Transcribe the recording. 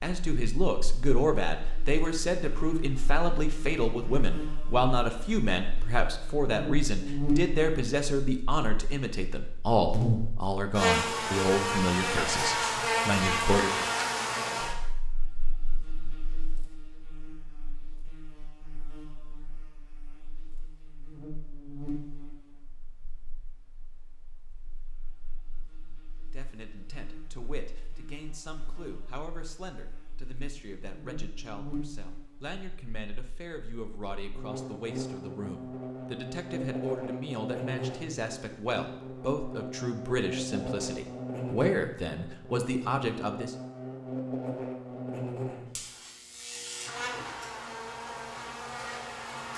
As to his looks, good or bad, they were said to prove infallibly fatal with women, while not a few men, perhaps for that reason, did their possessor the honor to imitate them. All are gone, the old familiar faces. My new quote. Definite intent, to wit, to gain some clue, however slender, to the mystery of that wretched child Marcel. Lanyard commanded a fair view of Roddy across the waist of the room. The detective had ordered a meal that matched his aspect well, both of true British simplicity. Where, then, was the object of this?